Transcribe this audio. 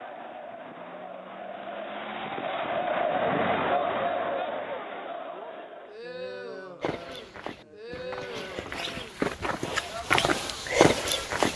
(no speech)